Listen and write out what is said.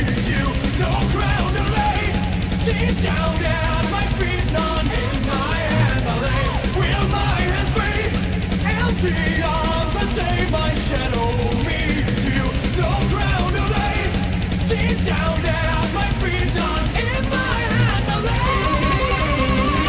(no speech)